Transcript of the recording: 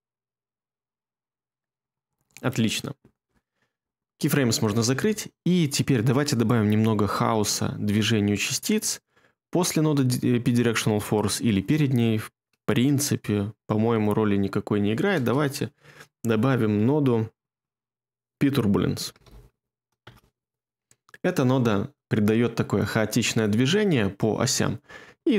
Отлично. Keyframes можно закрыть. И теперь давайте добавим немного хаоса движению частиц после ноды p-directional force или перед ней. В принципе, по-моему, роли никакой не играет. Давайте добавим ноду p-turbulence. Эта нода придает такое хаотичное движение по осям. И